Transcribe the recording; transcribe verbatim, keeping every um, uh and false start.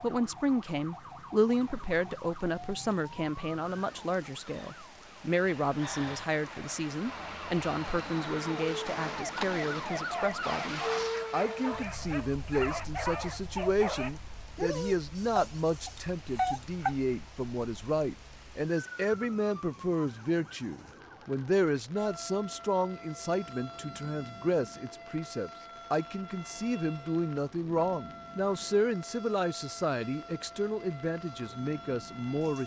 But when spring came, Lillian prepared to open up her summer campaign on a much larger scale. Mary Robinson was hired for the season, and John Perkins was engaged to act as carrier with his express wagon. I can conceive him placed in such a situation that he is not much tempted to deviate from what is right, and as every man prefers virtue, when there is not some strong incitement to transgress its precepts, I can conceive him doing nothing wrong. Now, sir, in civilized society, external advantages make us more